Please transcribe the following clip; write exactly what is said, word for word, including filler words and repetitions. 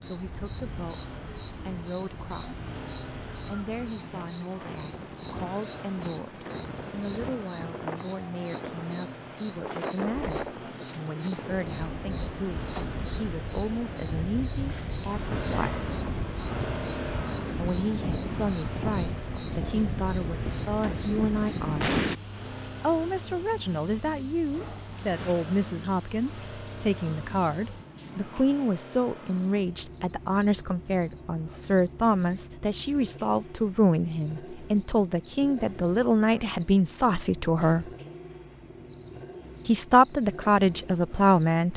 So he took the boat and rowed across, and there he saw an old hag, called and Lord. In a little while the Lord Mayor came out to see what was the matter, and when he heard how things stood, he was almost as uneasy as his wife. And when he had sung it thrice, the king's daughter was as tall as you and I are. "Oh, Mister Reginald, is that you?" said old Missus Hopkins, taking the card. The queen was so enraged at the honors conferred on Sir Thomas that she resolved to ruin him, and told the king that the little knight had been saucy to her. He stopped at the cottage of a ploughman